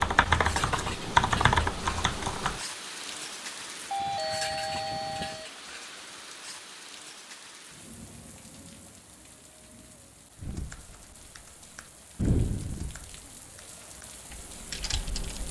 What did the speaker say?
(no speech)